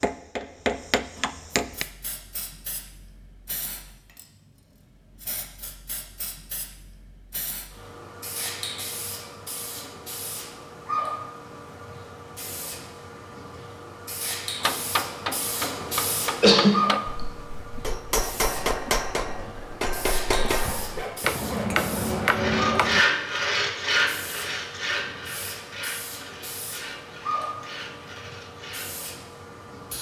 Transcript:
(no speech)